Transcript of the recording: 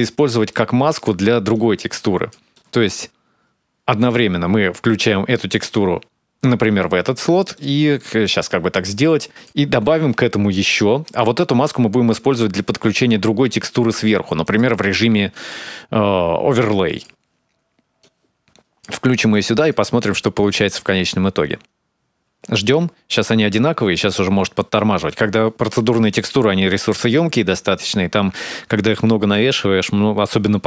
использовать как маску для другой текстуры. То есть одновременно мы включаем эту текстуру, например, в этот слот, и сейчас как бы так сделать, и добавим к этому еще, а вот эту маску мы будем использовать для подключения другой текстуры сверху, например, в режиме Overlay. Включим ее сюда и посмотрим, что получается в конечном итоге. Ждем. Сейчас они одинаковые, сейчас уже может подтормаживать. Когда процедурные текстуры, они ресурсоемкие достаточно, и там, когда их много навешиваешь, особенно